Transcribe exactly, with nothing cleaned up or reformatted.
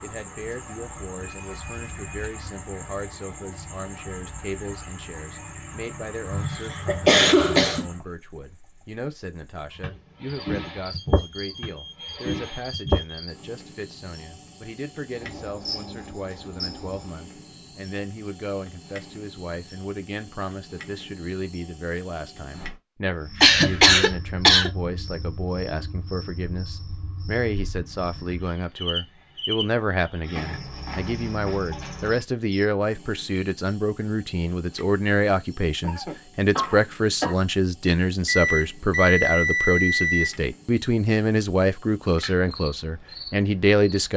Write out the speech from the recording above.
It had bare, deal floors and was furnished with very simple, hard sofas, armchairs, tables, and chairs, made by their own serf women from their own birch wood. "You know," said Natásha, "you have read the Gospels a great deal. There is a passage in them that just fits Sónya." But he did forget himself once or twice within a twelvemonth, and then he would go and confess to his wife, and would again promise that this should really be the very last time. "Never," he repeated in a trembling voice like a boy asking for forgiveness. "Mary," he said softly, going up to her, "it will never happen again. I give you my word." The rest of the year life pursued its unbroken routine with its ordinary occupations, and its breakfasts, lunches, dinners, and suppers provided out of the produce of the estate. Between him and his wife grew closer and closer, and he daily discovered